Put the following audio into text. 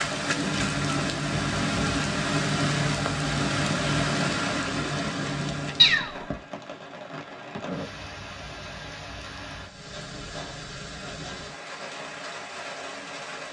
(no speech)